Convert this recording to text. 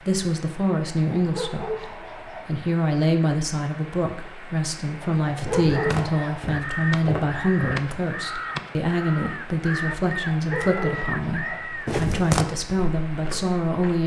This was the forest near Ingolstadt, and here I lay by the side of a brook, resting from my fatigue until I felt tormented by hunger and thirst. The agony that these reflections inflicted upon me, I tried to dispel them, but sorrow only